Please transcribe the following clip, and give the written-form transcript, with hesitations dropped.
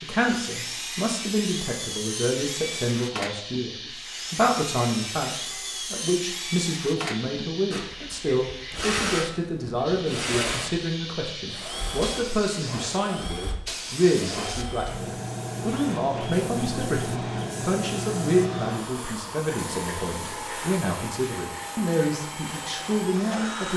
Cancer must have been detectable as early as September of last year, about the time, in fact, at which Mrs. Wilson made her will, but still, they suggested the desirability of considering the question, was the person who signed the will really Richard Blackmore? When a remark made by Mr. Britton furnishes a really valuable piece of evidence on the point we are now considering. There is the extraordinary